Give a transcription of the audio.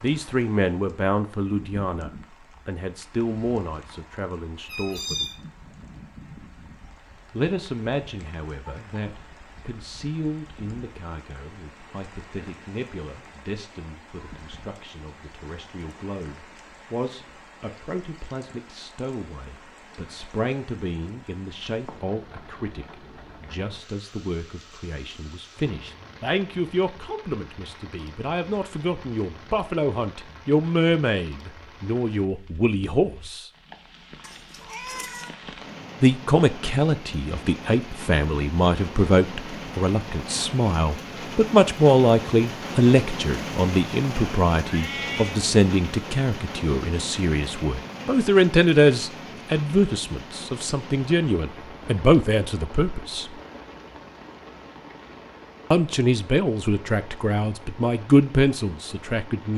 These 3 men were bound for Ludhiana and had still more nights of travel in store for them. Let us imagine, however, that concealed in the cargo of hypothetic nebula destined for the construction of the terrestrial globe was a protoplasmic stowaway that sprang to being in the shape of a critic, just as the work of creation was finished. Thank you for your compliment, Mr. B, but I have not forgotten your buffalo hunt, your mermaid, nor your woolly horse. The comicality of the ape family might have provoked a reluctant smile, but much more likely a lecture on the impropriety of descending to caricature in a serious work. Both are intended as advertisements of something genuine, and both answer the purpose. Punch and his bells would attract crowds, but my good pencils attracted